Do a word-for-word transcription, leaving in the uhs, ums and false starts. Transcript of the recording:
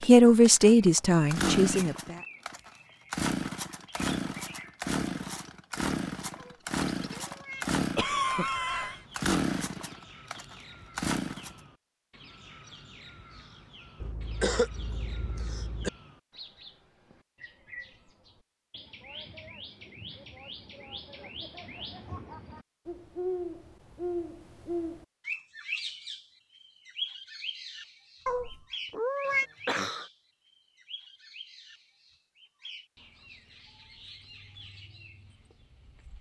He had overstayed his time chasing a bat.